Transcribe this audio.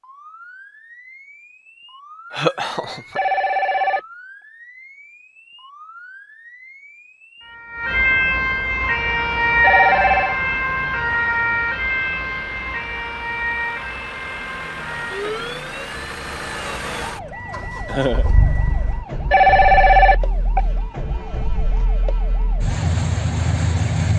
(no speech)